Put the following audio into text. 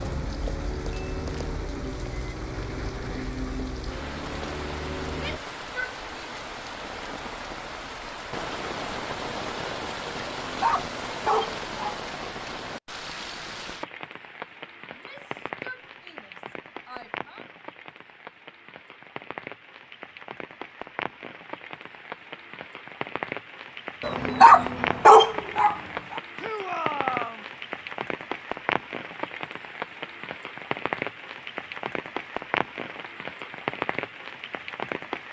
(no speech)